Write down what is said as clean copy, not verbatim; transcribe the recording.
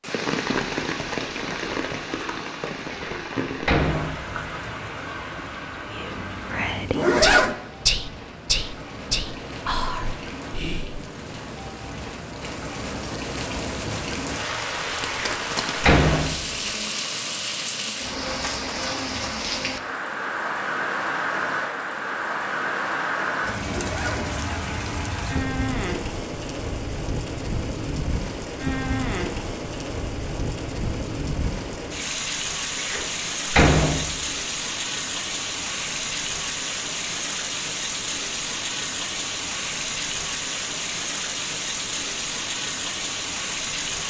Ready? T-R-E.